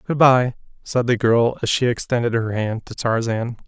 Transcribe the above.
"Goodbye," said the girl as she extended her hand to Tarzan.